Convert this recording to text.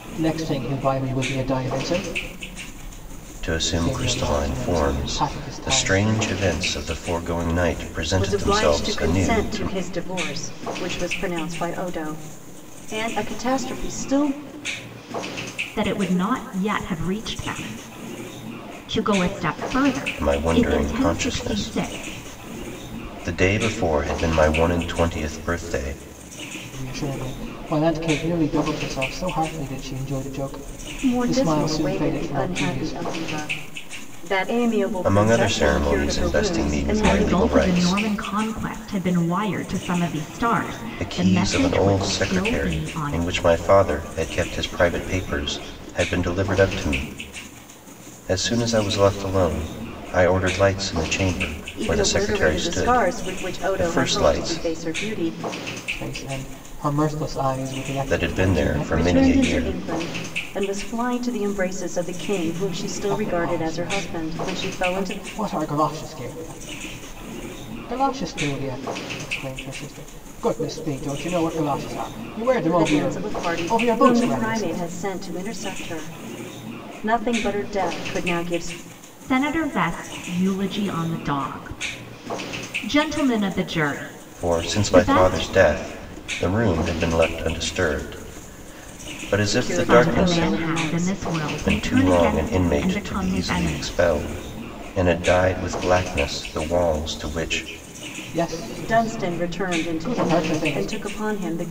Next thing he'll buy me will be a diameter. To assume crystalline forms, the strange events of the foregoing night presented themselves anew. Was obliged to consent to his divorce, which was pronounced by Odo. And a catastrophe still... that it would not yet have reached them. To go a step further, my wondering consciousness. The day before had been my 120th birthday. While Aunt Kate nearly doubled herself, so heartily did she enjoy the joke. The smile soon faded from her previous Among other ceremonies investing me with my legal rights, the Norman conquest had been wired to some of these stars. The keys of an old secretary, in which my father had kept his private papers, had been delivered up to me. As soon as I was left alone, I ordered lights in the chamber where the secretary stood. The first lights her mirthless eyes that had been there for many a year. And was flying to the embraces of the king, whom she still regarded as her husband, when she fell into... What are galoshes, Gabriel? Galoshes, Julia, exclaimed her sister. Goodness me, don't you know what galoshes are? You wear them over your boots, whom the primate has sent to intercept her. Nothing but her death could now give... Senator Vest's eulogy on the dog. Gentlemen of the jury. For since my father's death, the room had been left undisturbed. But as if the darkness had been too long an inmate to be easily expelled, and had dyed with blackness the walls to which... Yes. Dunstan returned into the and took upon him the